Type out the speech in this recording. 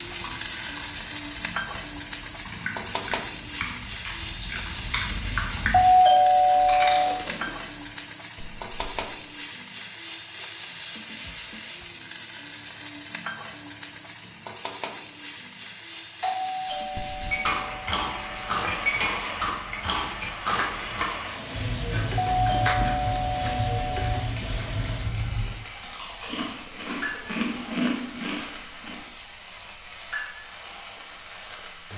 (no speech)